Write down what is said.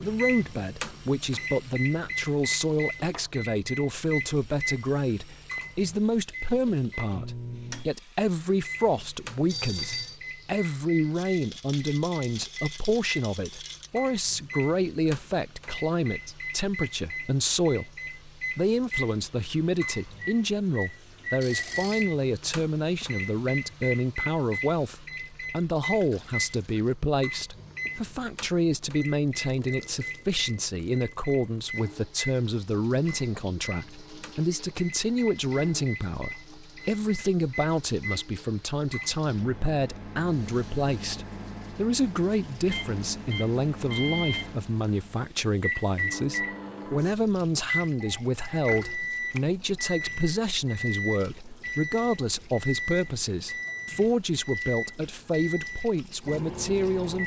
The roadbed, which is but the natural soil excavated or filled to a better grade, is the most permanent part. Yet every frost weakens, every rain undermines a portion of it. Forests greatly affect climate, temperature and soil. They influence the humidity. In general, there is finally a termination of the rent-earning power of wealth, and the whole has to be replaced. The factory is to be maintained in its efficiency in accordance with the terms of the renting contract, and is to continue its renting power. Everything about it must be from time to time repaired and replaced. There is a great difference in the length of life of manufacturing appliances. Whenever man's hand is withheld, nature takes possession of his work, regardless of his purposes. Forges were built at favoured points where materials and